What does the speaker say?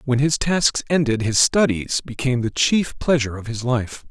When his tasks ended, his studies became the chief pleasure of his life.